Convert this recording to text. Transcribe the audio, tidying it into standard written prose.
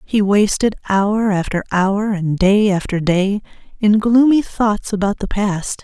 He wasted hour after hour and day after day in gloomy thoughts about the past.